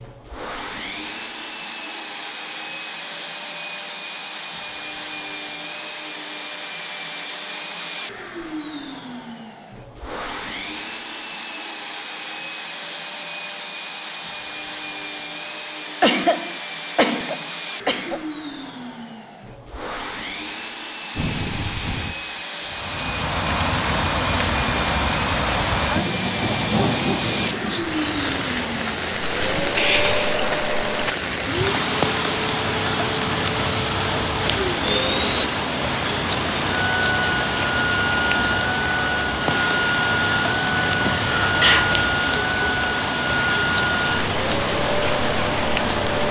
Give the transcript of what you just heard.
(no speech)